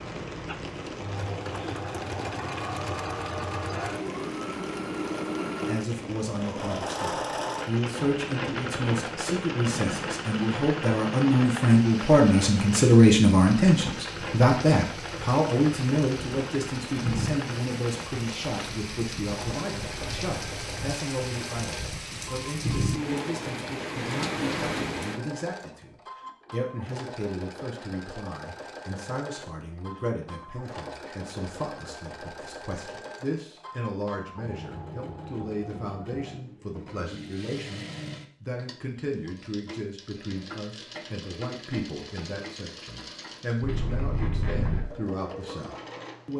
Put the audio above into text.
As if it was on a pedestal. We will search into its most secret recesses, and we hope that our unknown friend will pardon us in consideration of our intentions. Without that, how are we to know to what distance we can send one of those pretty shots with which we are provided? A shot, passing over the island, or into the sea at a distance which could not be calculated with exactitude. Ayrton hesitated at first to reply, and Cyrus Harding regretted that Pencroft had so thoughtlessly put this question. This, in a large measure, helped to lay the foundation for the pleasant relation that continued to exist between us and the white people in that section, and which now expanded throughout the South.